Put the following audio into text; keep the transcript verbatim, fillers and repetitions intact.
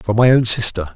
from my own sister.